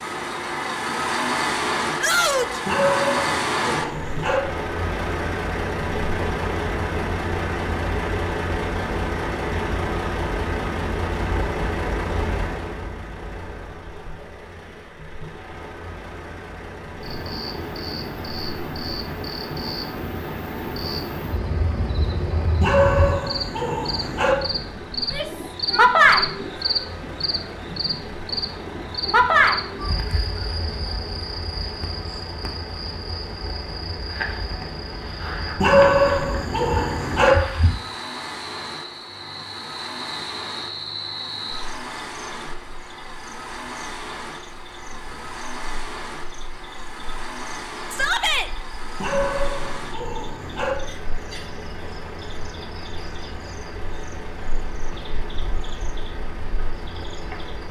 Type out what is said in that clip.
(no speech)